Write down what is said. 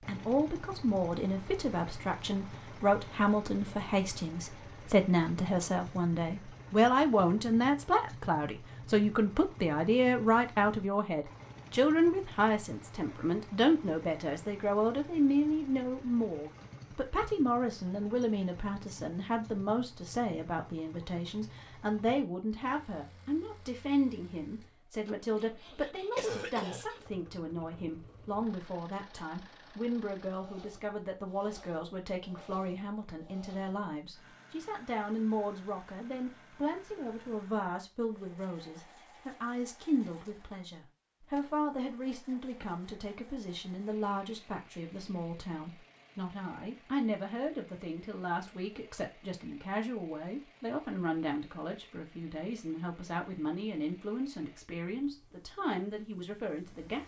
"And all because Maude, in a fit of abstraction, wrote Hamilton for Hastings," said Nan to herself one day. "Well, I won't, and that's flat, Cloudy, so you can put the idea right out of your head. Children with Hyacinth's temperament don't know better as they grow older, they merely know more." But Patty Morrison and Wilhelmina Patterson had the most to say about the invitations, and they wouldn't have her. "I'm not defending him," said Matilda, "but they must have done something to annoy him." Long before that time, Wimborough girl who discovered that the Wallace girls were taking Florrie Hamilton into their lives. She sat down in Maude's rocker, then, glancing over to a vase filled with roses, her eyes kindled with pleasure. Her father had recently come to take a position in the largest factory of the small town. "Not I. I never heard of the thing till last week, except just in a casual way. They often run down to college for a few days and help us out with money and influence and experience." The time that he was referring to the gas